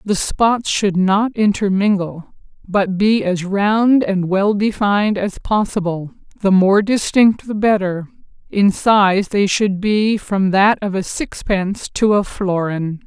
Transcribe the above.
The spots should not intermingle, but be as round and well-defined as possible. The more distinct the better. In size they should be from that of a sixpence to a florin.